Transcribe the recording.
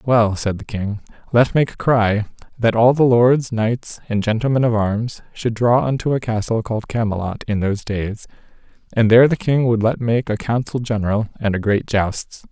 "Well," said the king, "let make a cry, that all the lords, knights, and gentlemen of arms should draw unto a castle called Camelot in those days, and there the king would let make a council general and a great jousts.